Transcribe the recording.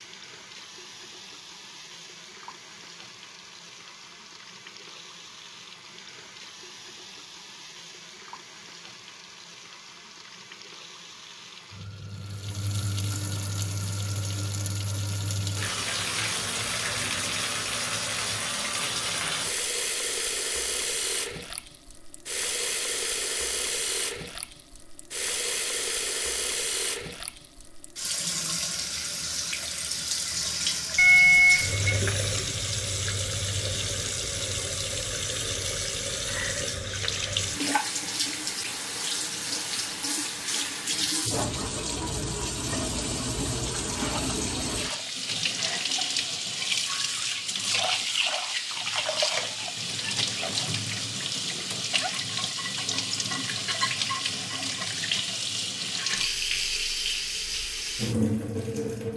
(no speech)